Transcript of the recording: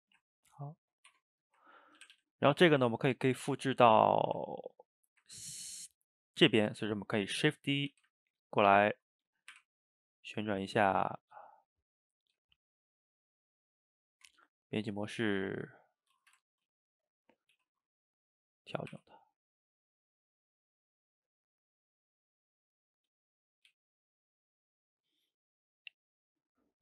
好，然后这个呢，我们可以复制到这边，所以说我们可以 Shift D 过来旋转一下编辑模式，调整它。